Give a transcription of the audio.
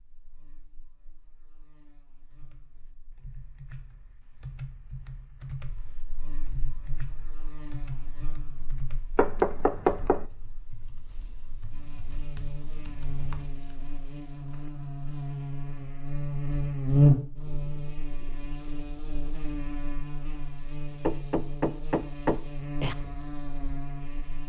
(no speech)